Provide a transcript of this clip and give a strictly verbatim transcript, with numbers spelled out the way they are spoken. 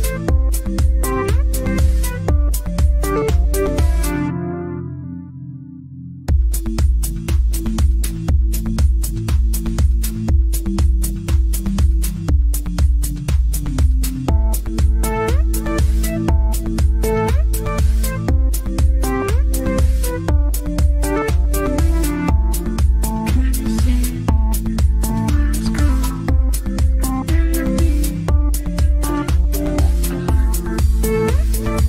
(no speech)